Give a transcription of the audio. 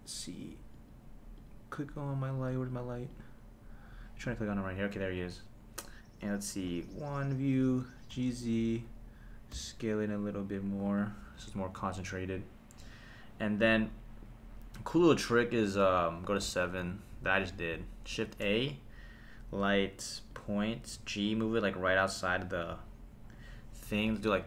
Let's see. Click on my light. Where's my light? I'm trying to click on him right here. Okay, there he is. And let's see. One view, GZ, scale it a little bit more so it's more concentrated. And then a cool little trick is go to 7 that I just did. Shift A, light, point, G, move it like right outside of the thing. Do like